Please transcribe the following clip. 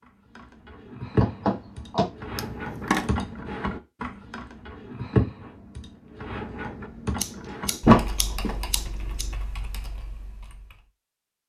(no speech)